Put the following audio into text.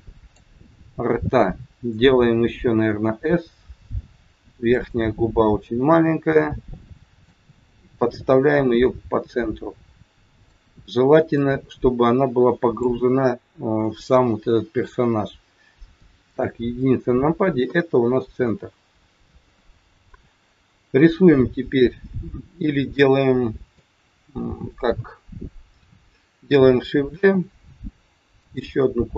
рта. Делаем еще, наверное, S. Верхняя губа очень маленькая. Подставляем ее по центру. Желательно, чтобы она была погружена в сам вот этот персонаж. Так, единица на паде, это у нас центр. Рисуем теперь или делаем Shift D, еще одну